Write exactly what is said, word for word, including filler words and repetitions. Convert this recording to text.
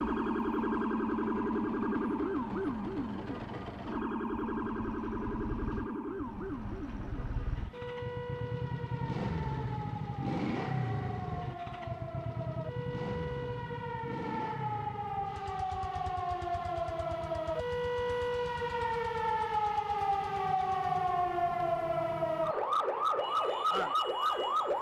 (no speech)